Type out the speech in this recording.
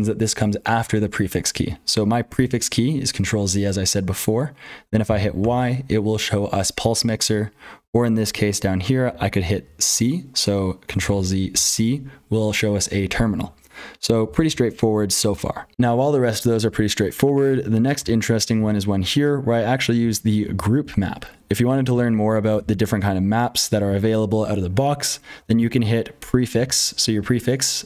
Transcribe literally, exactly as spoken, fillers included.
that this comes after the prefix key. So my prefix key is Control Z, as I said before. Then if I hit Y, it will show us Pulse Mixer, or in this case down here, I could hit C. So Control Z, C will show us a terminal. So pretty straightforward so far. Now, while the rest of those are pretty straightforward, the next interesting one is one here where I actually use the group map. If you wanted to learn more about the different kind of maps that are available out of the box, then you can hit prefix. So your prefix